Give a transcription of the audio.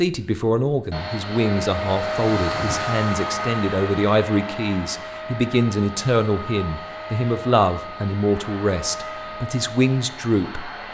Seated before an organ, his wings are half folded, his hands extended over the ivory keys, he begins an eternal hymn, the hymn of love and immortal rest, but his wings droop.